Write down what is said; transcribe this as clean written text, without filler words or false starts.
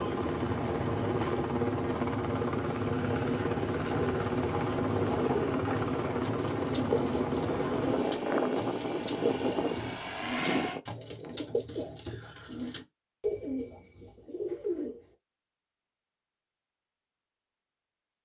(no speech)